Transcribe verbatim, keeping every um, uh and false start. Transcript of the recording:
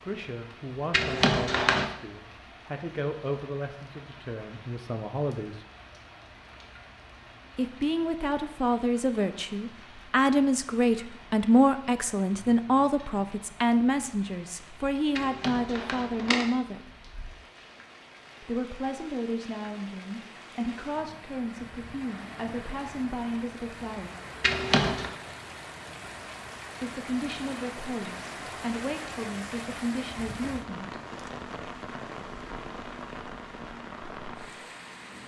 Grisha, who was on school, had to go over the lessons of the term in the summer holidays. If being without a father is a virtue, Adam is greater and more excellent than all the prophets and messengers, for he had neither father nor mother. There were pleasant odors now and then, and he crossed currents of perfume as were passing by invisible flowers. Is the condition of repose, and wakefulness is the condition of movement.